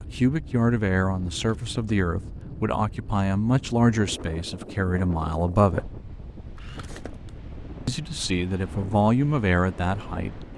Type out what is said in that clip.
A cubic yard of air on the surface of the Earth would occupy a much larger space if carried a mile above it. It's easy to see that if a volume of air at that height